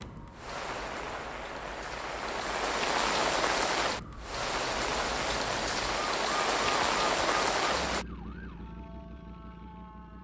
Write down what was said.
(no speech)